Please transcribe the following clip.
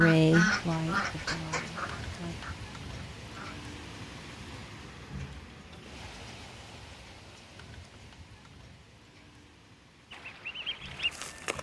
Gray light.